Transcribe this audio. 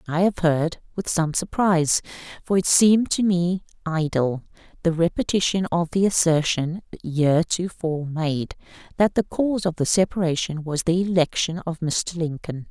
I have heard, with some surprise, for it seemed to me idle, the repetition of the assertion heretofore made, that the cause of the separation was the election of Mr. Lincoln.